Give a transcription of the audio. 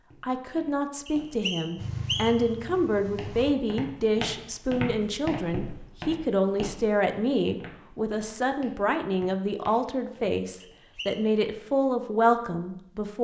I could not speak to him, and encumbered with baby, dish, spoon, and children, he could only stare at me, with a sudden brightening of the altered face that made it full of welcome before